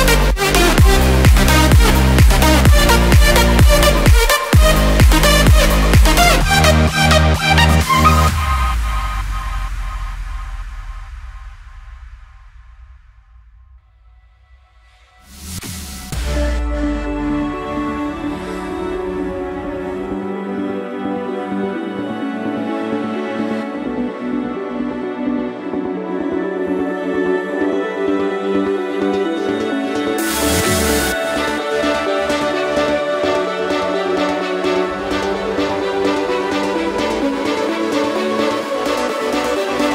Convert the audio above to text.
(no speech)